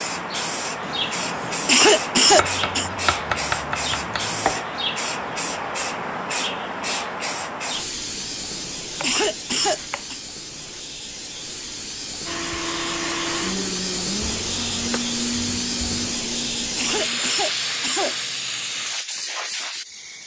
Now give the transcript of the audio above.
(no speech)